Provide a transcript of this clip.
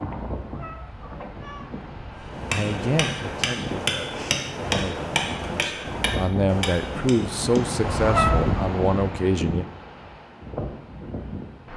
again, protective on them that proved so successful on one occasion.